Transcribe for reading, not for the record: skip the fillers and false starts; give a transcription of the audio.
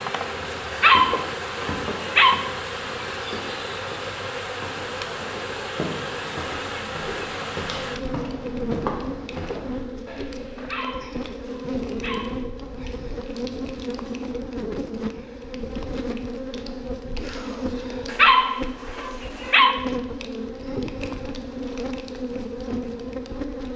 (no speech)